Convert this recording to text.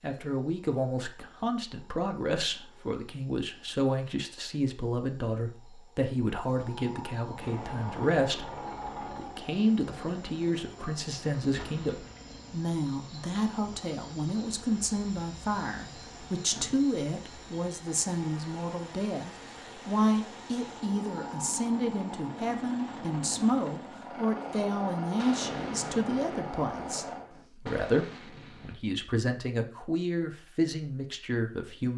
After a week of almost constant progress, for the king was so anxious to see his beloved daughter that he would hardly give the cavalcade time to rest, they came to the frontiers of Princess Zenza's kingdom. Now, that hotel, when it was consumed by fire, which to it was the same as mortal death, why, it either ascended into heaven in smoke, or it fell in ashes to the other place. Rather, when he is presenting a queer, fizzing mixture of human